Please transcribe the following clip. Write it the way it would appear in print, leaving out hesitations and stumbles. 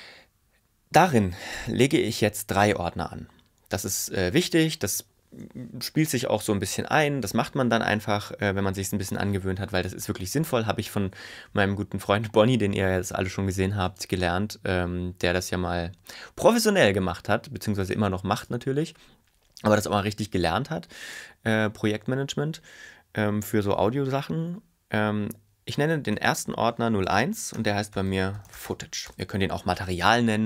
Darin lege ich jetzt 3 Ordner an. Das ist wichtig, das spielt sich auch so ein bisschen ein, das macht man dann einfach, wenn man sich es ein bisschen angewöhnt hat, weil das ist wirklich sinnvoll, habe ich von meinem guten Freund Bonnie, den ihr jetzt alle schon gesehen habt, gelernt, der das ja mal professionell gemacht hat, beziehungsweise immer noch macht natürlich, aber das auch mal richtig gelernt hat, Projektmanagement für so Audiosachen. Ich nenne den ersten Ordner 01 und der heißt bei mir Footage. Ihr könnt ihn auch Material nennen.